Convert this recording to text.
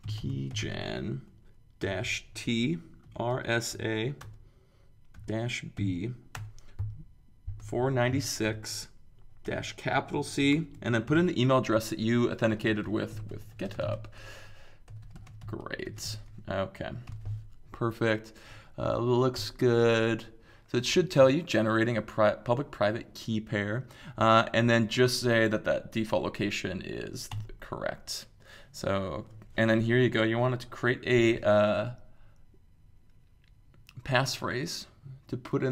keygen -t RSA -b 496 -C, and then put in the email address that you authenticated with GitHub. Great. Okay. Perfect. Looks good. So it should tell you generating a public-private key pair, and then just say that default location is correct. So, and then here you go. You want it to create a passphrase to put in